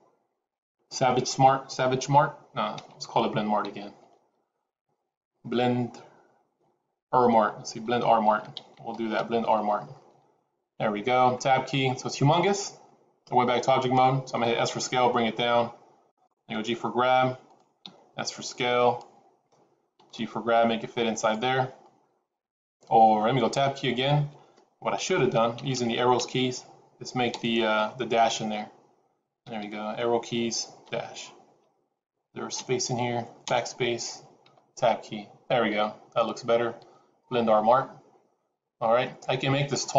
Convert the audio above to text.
Savage Smart? No, let's call it Blend Mart again. Blend R-Mart. Let's see, Blend R-Mart. We'll do that, Blend R-Mart. There we go, tab key. So it's humongous. I went back to object mode. So I'm gonna hit S for scale, bring it down. I go G for grab, S for scale, G for grab, make it fit inside there. Or let me go tab key again. What I should have done, using the arrows keys, is make the dash in there. There we go, arrow keys, dash. There's space in here, backspace, tab key. There we go, that looks better. Blend R-Mart. All right, I can make this tall.